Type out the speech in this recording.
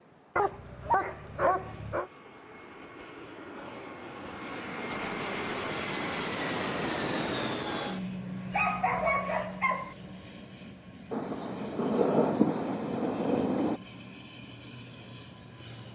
(no speech)